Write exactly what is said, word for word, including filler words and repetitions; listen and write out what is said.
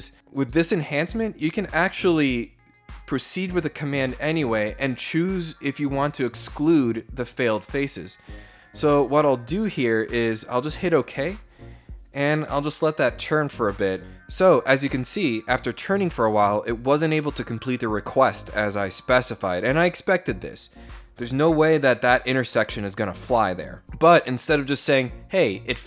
With this enhancement, you can actually proceed with a command anyway and choose if you want to exclude the failed faces. So what I'll do here is I'll just hit OK, and I'll just let that turn for a bit. So as you can see, after turning for a while, it wasn't able to complete the request as I specified, and I expected this. There's no way that that intersection is gonna fly there. But instead of just saying, hey, it